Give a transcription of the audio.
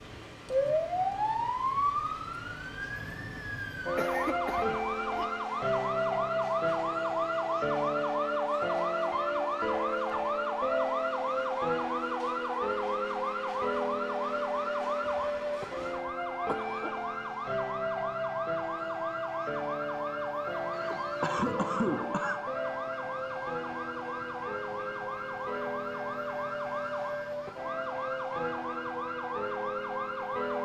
(no speech)